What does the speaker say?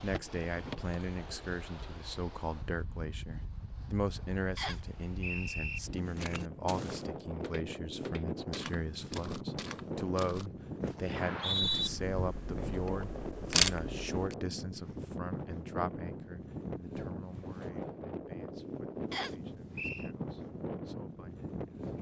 Next day, I planned an excursion to the so-called Dirt Glacier, the most interesting to Indians and steamermen of all the Stickeen glaciers from its mysterious flows. To load, they had only to sail up the fjord within a short distance of the front and drop anchor in the terminal moray in advance for the occasion of these cows, so abundant in the